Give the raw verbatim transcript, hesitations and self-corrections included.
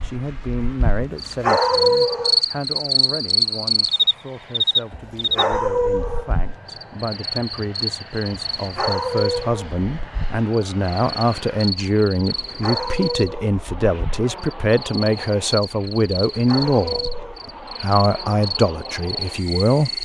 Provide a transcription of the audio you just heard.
She had been married at seventeen, had already once thought herself to be a widow in fact by the temporary disappearance of her first husband, and was now, after enduring repeated infidelities, prepared to make herself a widow in law. Our idolatry, if you will.